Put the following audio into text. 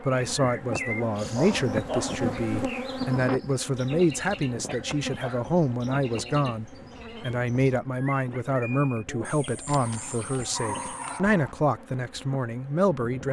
But I saw it was the law of nature that this should be, and that it was for the maid's happiness that she should have a home when I was gone, and I made up my mind without a murmur to help it on for her sake. 9 o'clock the next morning, Melbury